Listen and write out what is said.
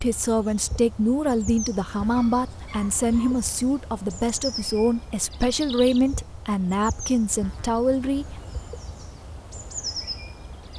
His servants take Nur al-Din to the hammam bath and send him a suit of the best of his own, a special raiment and napkins and towelry